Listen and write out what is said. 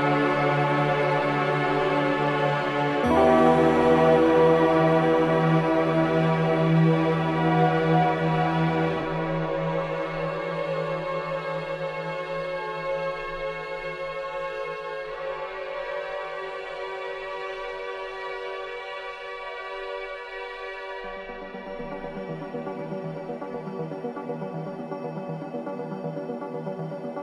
(no speech)